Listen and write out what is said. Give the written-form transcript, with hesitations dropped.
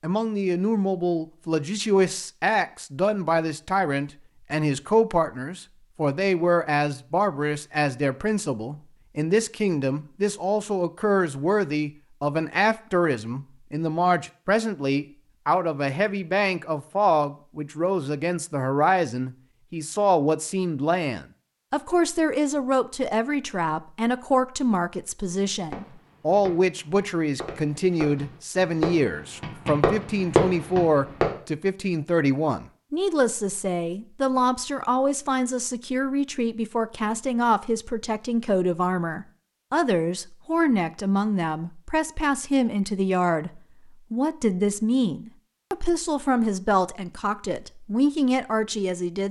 Among the innumerable flagitious acts done by this tyrant and his co-partners, for they were as barbarous as their principal, in this kingdom this also occurs worthy of an aphorism in the march presently out of a heavy bank of fog which rose against the horizon, he saw what seemed land. Of course, there is a rope to every trap and a cork to mark its position. All which butcheries continued 7 years, from 1524 to 1531. Needless to say, the lobster always finds a secure retreat before casting off his protecting coat of armor. Others, horn-necked among them, pressed past him into the yard. What did this mean? A pistol from his belt and cocked it, winking at Archie as he did